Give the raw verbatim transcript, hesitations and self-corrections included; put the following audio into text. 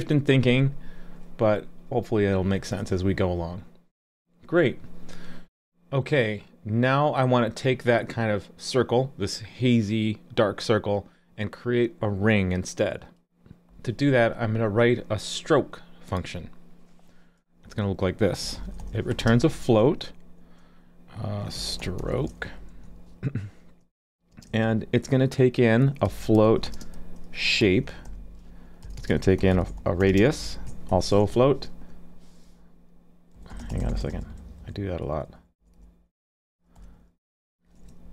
in thinking, but hopefully it'll make sense as we go along. Great. Okay, now I want to take that kind of circle, this hazy dark circle, and create a ring instead. To do that, I'm going to write a stroke function. It's going to look like this. It returns a float, uh, stroke, and it's going to take in a float shape. It's going to take in a, a radius, also a float. Hang on a second. I do that a lot.